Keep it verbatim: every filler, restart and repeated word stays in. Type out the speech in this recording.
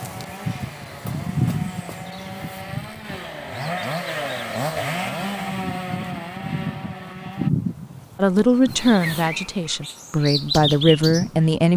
A little return of agitation, buried by the river and the enemy.